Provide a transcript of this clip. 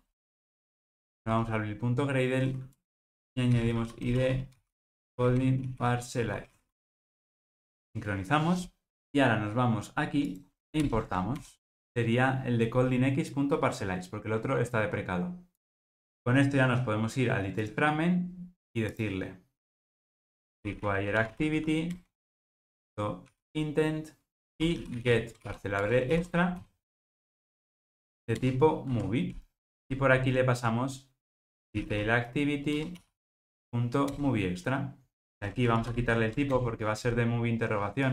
Vamos a abrir el punto Gradle y añadimos id Kotlin parse live. Sincronizamos y ahora nos vamos aquí e importamos. Sería el de kotlinx.parseLize porque el otro está deprecado. Con esto ya nos podemos ir al details fragment y decirle require activity intent y get parcelable extra de tipo movie. Y por aquí le pasamos detailActivity.movieExtra. Aquí vamos a quitarle el tipo porque va a ser de movie interrogación.